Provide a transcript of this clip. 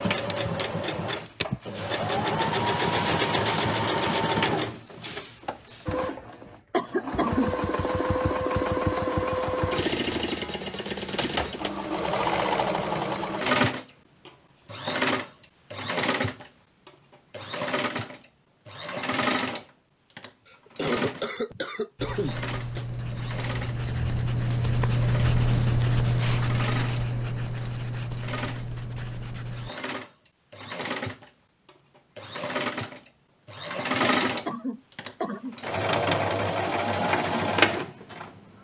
(no speech)